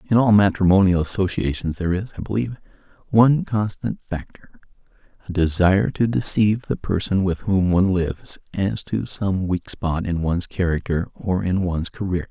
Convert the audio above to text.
In all matrimonial associations there is, I believe, one constant factor, a desire to deceive the person with whom one lives as to some weak spot in one's character or in one's career.